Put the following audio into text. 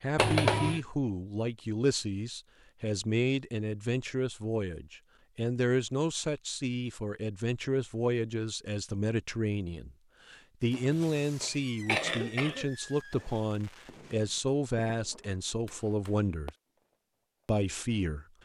Happy he who, like Ulysses, has made an adventurous voyage, and there is no such sea for adventurous voyages as the Mediterranean, the inland sea which the ancients looked upon as so vast and so full of wonders. By fear.